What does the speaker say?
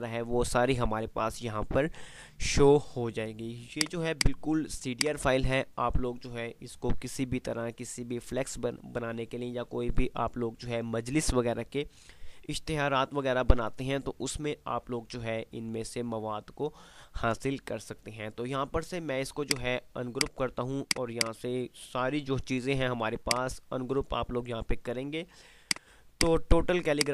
है वो सारी हमारे पास यहाँ पर शो हो जाएगी। ये जो है बिल्कुल CDR फाइल है। आप लोग जो है इसको किसी भी तरह किसी भी फ्लेक्स बनाने के लिए या कोई भी आप लोग जो है मजलिस वगैरह के इश्तिहारात वगैरह बनाते हैं तो उसमें आप लोग जो है इनमें से मवाद को हासिल कर सकते हैं। तो यहाँ पर से मैं इसको जो है अनग्रुप करता हूँ और यहाँ से सारी जो चीज़ें हैं हमारे पास अनग्रुप आप लोग यहाँ पे करेंगे तो टोटल कैलीग्राफी